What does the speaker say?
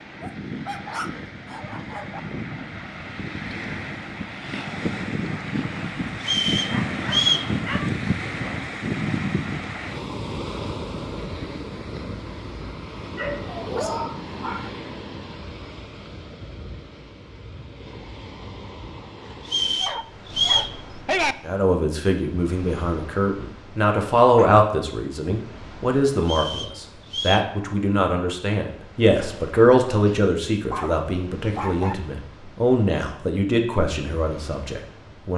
Shadow of its figure moving behind the curtain. Now, to follow out this reasoning, what is the marvelous? That which we do not understand. Yes, but girls tell each other secrets without being particularly intimate. Own now that you did question her on the subject.